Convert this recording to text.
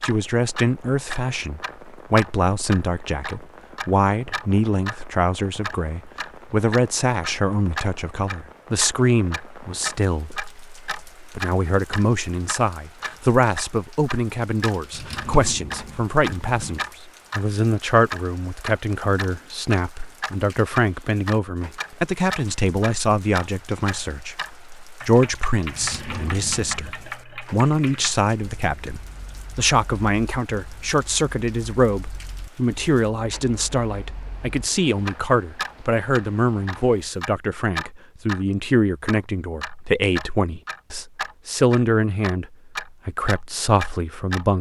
She was dressed in Earth fashion, white blouse and dark jacket, wide, knee-length trousers of gray, with a red sash her only touch of color. The scream was stilled, but now we heard a commotion inside, the rasp of opening cabin doors, questions from frightened passengers. I was in the chart room with Captain Carter, Snap, and Dr. Frank bending over me. At the captain's table I saw the object of my search, George Prince and his sister, one on each side of the captain. The shock of my encounter short-circuited his robe. He materialized in the starlight. I could see only Carter, but I heard the murmuring voice of Dr. Frank through the interior connecting door to A20. Cylinder in hand, I crept softly from the bunk